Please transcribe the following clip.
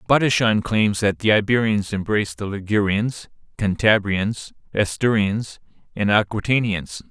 Badischon claims that the Iberians embraced the Ligurians, Cantabrians, Asturians, and Aquitanians.